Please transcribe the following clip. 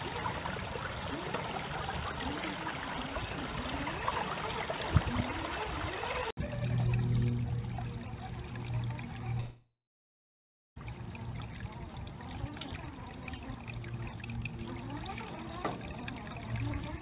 (no speech)